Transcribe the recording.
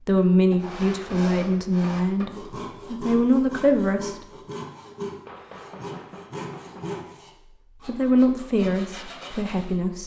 There were many beautiful maidens in the land, but they were not the cleverest. But they were not the fairest, her happiness